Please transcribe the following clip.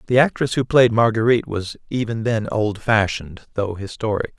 The actress who played Marguerite was even then old-fashioned, though historic.